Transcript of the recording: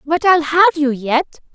but I'll have you yet.